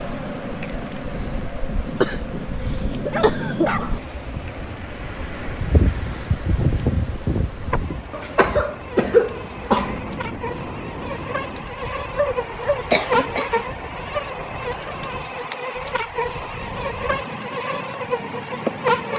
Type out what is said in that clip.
(no speech)